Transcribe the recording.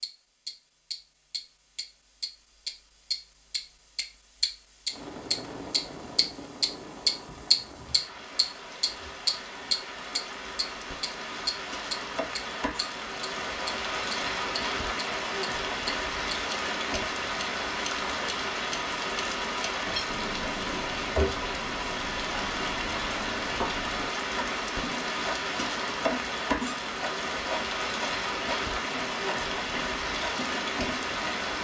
(no speech)